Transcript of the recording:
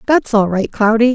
That's all right, Cloudy.